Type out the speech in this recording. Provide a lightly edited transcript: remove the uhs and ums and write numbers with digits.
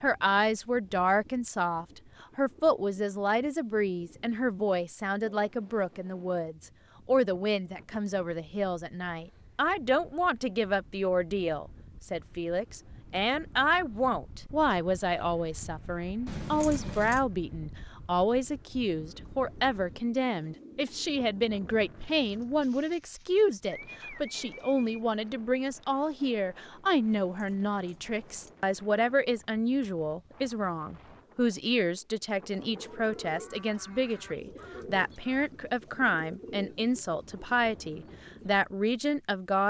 Her eyes were dark and soft. Her foot was as light as a breeze, and her voice sounded like a brook in the woods, or the wind that comes over the hills at night. "I don't want to give up the ordeal," said Felix, "and I won't." Why was I always suffering, always browbeaten, always accused, forever condemned? If she had been in great pain, one would have excused it, but she only wanted to bring us all here. I know her naughty tricks. As whatever is unusual is wrong, whose ears detect in each protest against bigotry, that parent of crime and insult to piety, that regent of God